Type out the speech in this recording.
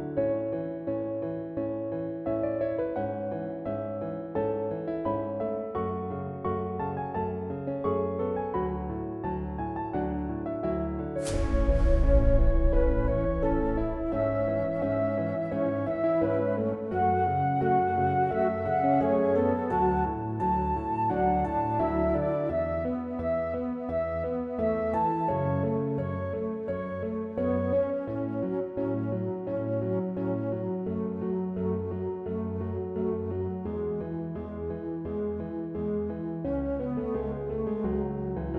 (no speech)